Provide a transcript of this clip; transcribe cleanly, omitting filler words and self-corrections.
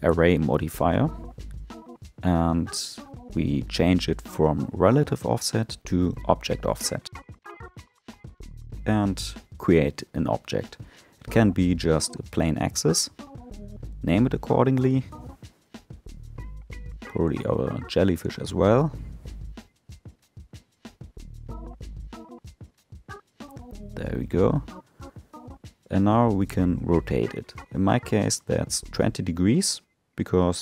array modifier, and we change it from relative offset to object offset and create an object. It can be just a plain axis, name it accordingly, probably our jellyfish as well. There we go. And now we can rotate it. In my case that's 20 degrees, because